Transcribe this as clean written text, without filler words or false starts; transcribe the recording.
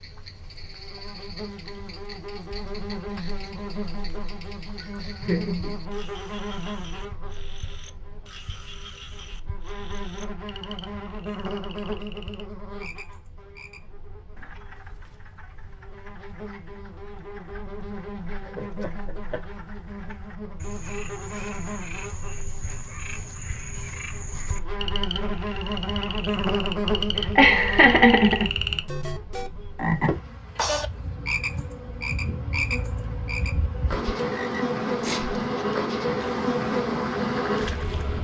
(no speech)